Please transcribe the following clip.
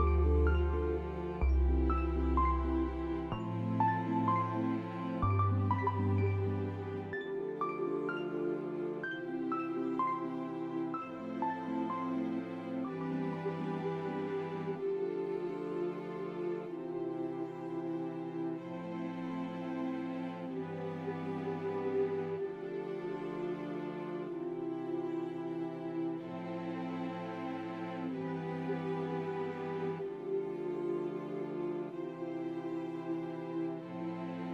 (no speech)